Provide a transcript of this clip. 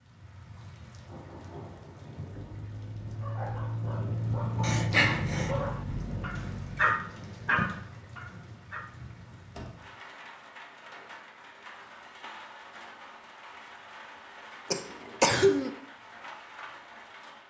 (no speech)